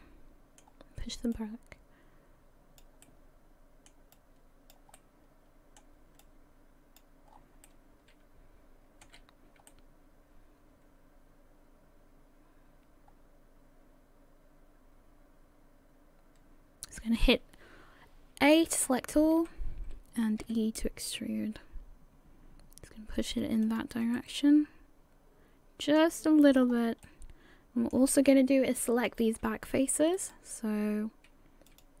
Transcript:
Push them back. It's going to hit A to select all and E to extrude. It's going to push it in that direction. Just a little bit. And what we're also going to do is select these back faces. So